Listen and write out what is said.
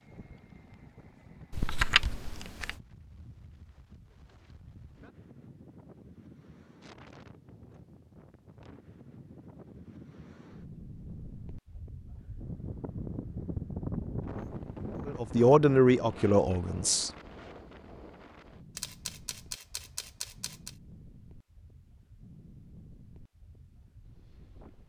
Of the ordinary ocular organs.